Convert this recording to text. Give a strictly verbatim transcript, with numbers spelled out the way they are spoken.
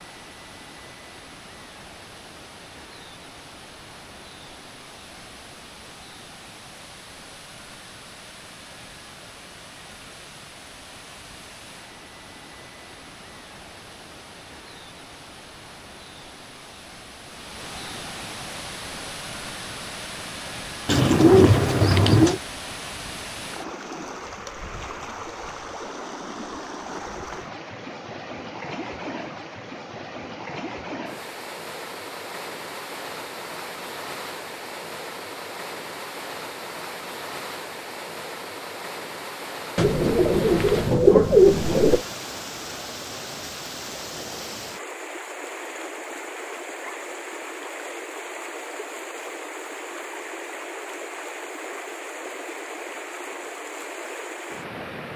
(no speech)